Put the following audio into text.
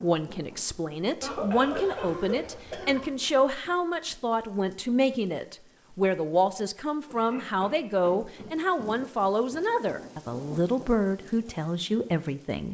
One can explain it, one can open it, and can show how much thought went to making it, where the waltzes come from, how they go, and how one follows another. Have a little bird who tells you everything.